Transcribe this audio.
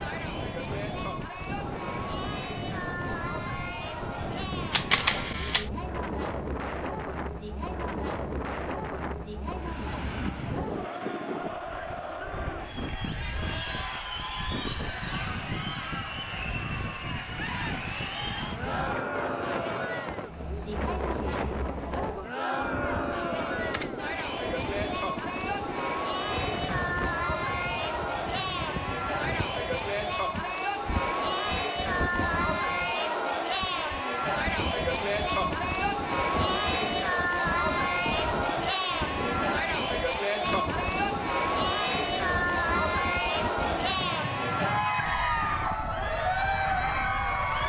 (no speech)